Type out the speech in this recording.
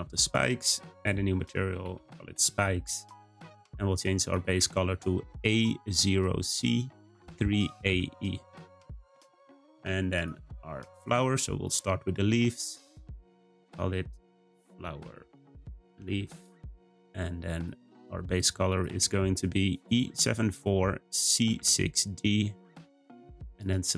of the spikes, add a new material, call it spikes, and we'll change our base color to A0C3AE. And then our flower, so we'll start with the leaves, call it flower leaf, and then our base color is going to be E74C6D, and then